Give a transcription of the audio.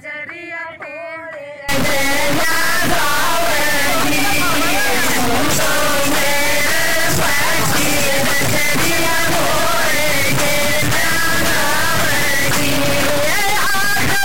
(no speech)